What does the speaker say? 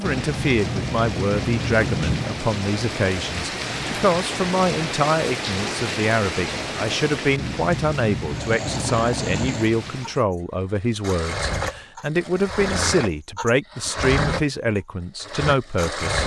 interfered with my worthy dragoman upon these occasions, because from my entire ignorance of the Arabic I should have been quite unable to exercise any real control over his words, and it would have been silly to break the stream of his eloquence to no purpose.